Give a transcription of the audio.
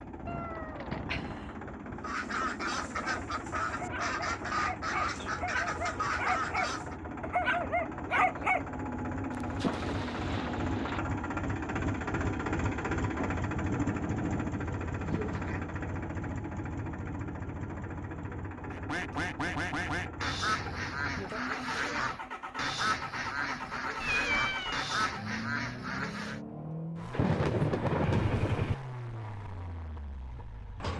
(no speech)